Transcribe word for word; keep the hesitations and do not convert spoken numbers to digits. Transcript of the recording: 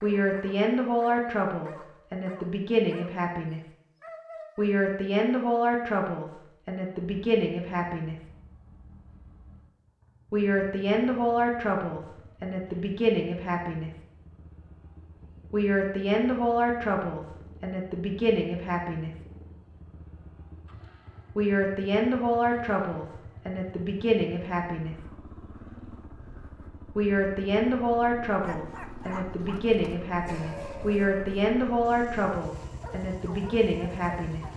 We are at the end of all our troubles and at the beginning of happiness. We are at the end of all our troubles and at the beginning of happiness. We are at the end of all our troubles and at the beginning of happiness. We are at the end of all our troubles and at the beginning of happiness. We are at the end of all our troubles and at the beginning of happiness. We are at the end of all our troubles and at the beginning of happiness. We are at the end of all our troubles and at the beginning of happiness.